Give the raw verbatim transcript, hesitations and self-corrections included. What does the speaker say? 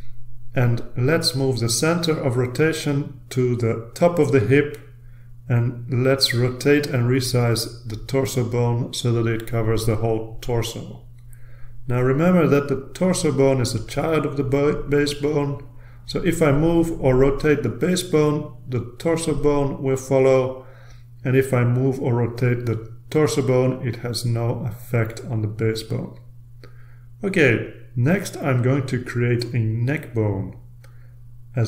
And let's move the center of rotation to the top of the hip, and let's rotate and resize the torso bone so that it covers the whole torso. Now remember that the torso bone is a child of the base bone, so if I move or rotate the base bone, the torso bone will follow, and if I move or rotate the torso bone, it has no effect on the base bone. Okay, next I'm going to create a neck bone. As